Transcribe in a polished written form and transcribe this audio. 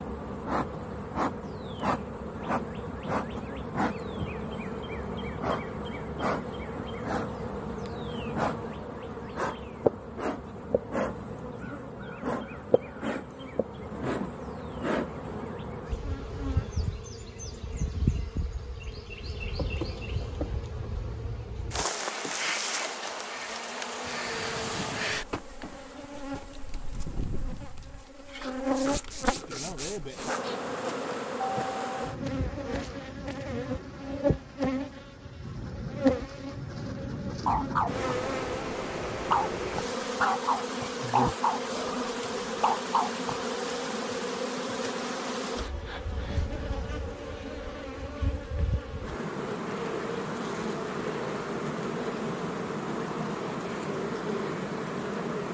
(no speech)